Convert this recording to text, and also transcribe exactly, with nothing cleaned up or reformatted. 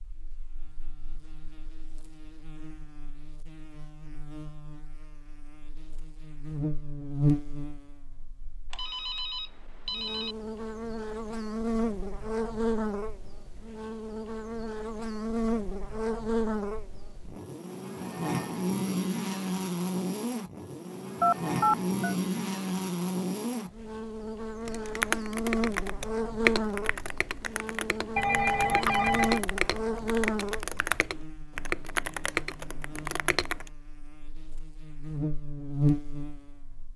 (no speech)